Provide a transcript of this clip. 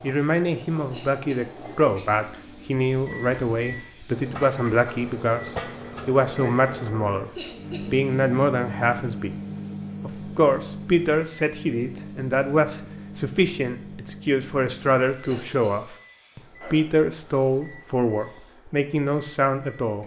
It reminded him of Blacky the Crow, but he knew right away that it wasn't Blacky because it was so much smaller, being not more than half as big. Of course, Peter said he did, and that was sufficient excuse for Strutter to show off. Peter stole forward, making no sound at all,